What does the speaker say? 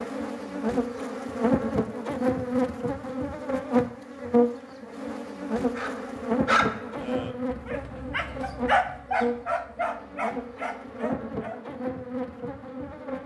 (no speech)